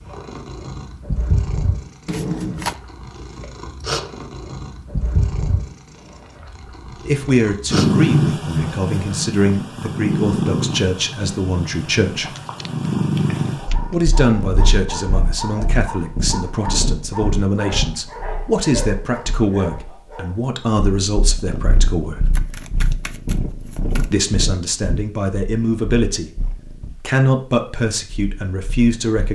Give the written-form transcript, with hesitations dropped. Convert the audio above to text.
If we are to agree with Polyakov in considering the Greek Orthodox Church as the one true church, what is done by the churches among us, among the Catholics and the Protestants of all denominations? What is their practical work, and what are the results of their practical work? This misunderstanding, by their immovability, cannot but persecute and refuse to recognize